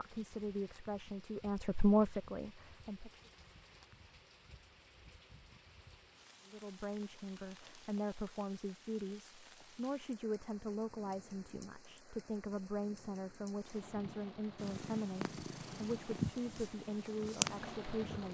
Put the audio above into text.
consider the expression too anthropomorphically and little brain chamber and there performs his duties, nor should you attempt to localize him too much, to think of a brain center from which his censoring influence emanates, and which would cease with the injury or extirpation of